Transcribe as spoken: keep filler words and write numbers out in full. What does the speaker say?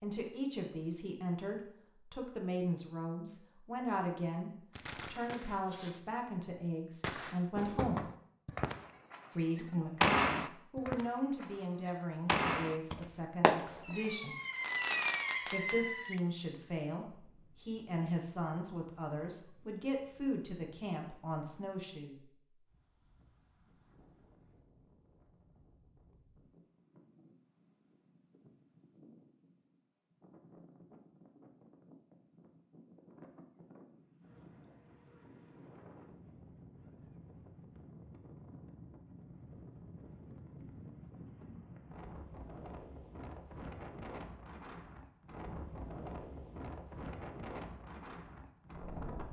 Into each of these he entered, took the maiden's robes, went out again, turned the palaces back into eggs, and went home. Reed and Mackay, who were known to be endeavoring to raise a second expedition. If this scheme should fail, he and his sons, with others, would get food to the camp on snowshoes.